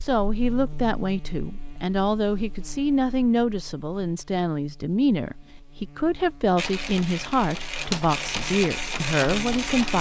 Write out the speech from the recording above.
So he looked that way too, and although he could see nothing noticeable in Stanley's demeanor, he could have felt it in his heart to box his ears. To her what he confided